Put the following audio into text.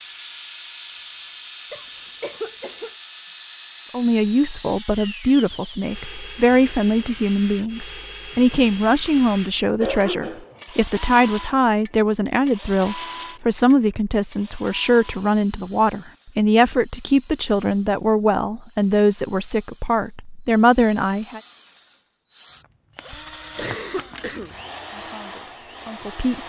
Only a useful but a beautiful snake, very friendly to human beings. And he came rushing home to show the treasure. If the tide was high, there was an added thrill, for some of the contestants were sure to run into the water. In the effort to keep the children that were well and those that were sick apart, their mother and I had Uncle Pete